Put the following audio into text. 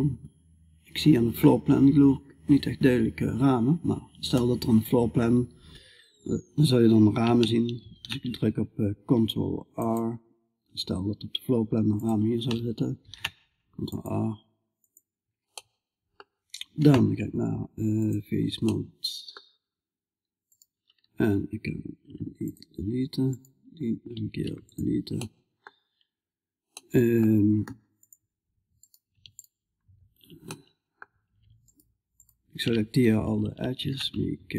Ik zie aan de floorplan geloof ik niet echt duidelijke ramen, maar stel dat er een floorplan, dan zul je dan ramen zien. Dus ik druk op Ctrl-R, stel dat op de floorplan een raam hier zou zitten, Ctrl-R. Dan ga ik naar Face Mode en ik kan die deleten, die een keer deleten. Ik selecteer alle edges, make